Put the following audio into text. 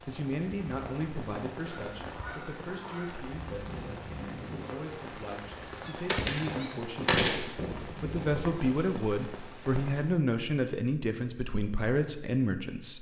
Has humanity not only provided for such, but the first European vessel that came was always obliged to take any unfortunate vessel, let the vessel be what it would, for he had no notion of any difference between pirates and merchants.